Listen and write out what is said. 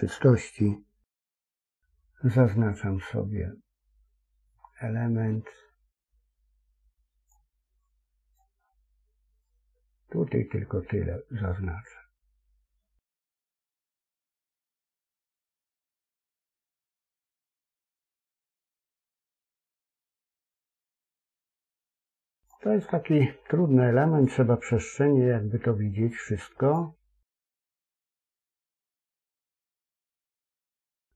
elastyczności zaznaczam sobie element. Tutaj tylko tyle zaznaczę. To jest taki trudny element, trzeba przestrzeni, jakby to widzieć wszystko.